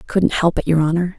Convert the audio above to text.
Couldn't help it, Your Honor.